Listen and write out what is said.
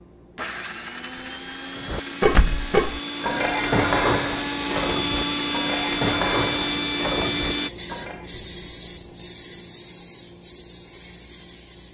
(no speech)